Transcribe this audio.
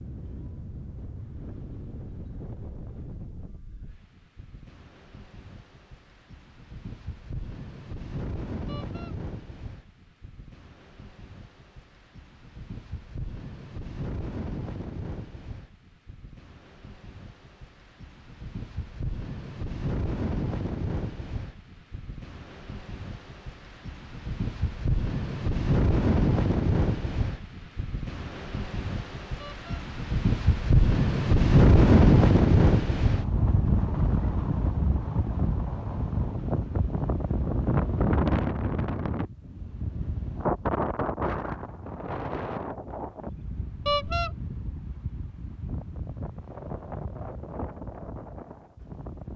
(no speech)